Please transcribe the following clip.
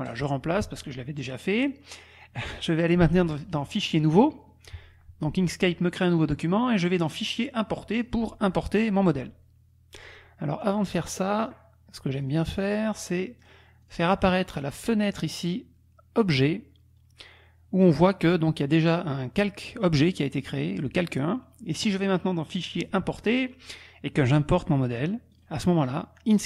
Voilà, je remplace parce que je l'avais déjà fait. Je vais aller maintenant dans Fichier nouveau. Donc Inkscape me crée un nouveau document et je vais dans Fichier importer pour importer mon modèle. Alors avant de faire ça, ce que j'aime bien faire, c'est faire apparaître la fenêtre ici, Objet, où on voit que donc il y a déjà un calque objet qui a été créé, le calque 1. Et si je vais maintenant dans Fichier importer et que j'importe mon modèle, à ce moment-là,